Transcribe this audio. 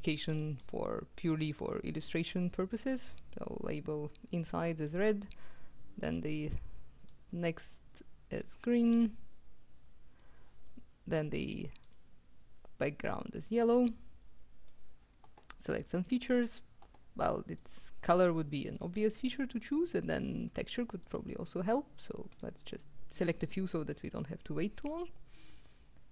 application purely for illustration purposes. So label inside is red, then the next is green, then the background is yellow. Select some features. Well, its color would be an obvious feature to choose, and then texture could probably also help. So let's just select a few so that we don't have to wait too long.